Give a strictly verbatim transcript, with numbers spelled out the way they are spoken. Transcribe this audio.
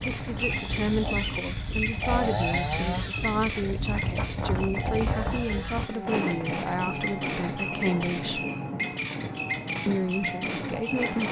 This visit determined my course, and decided me as to the society which I kept during the three happy and profitable years I afterwards spent at Cambridge. Your interest gave me a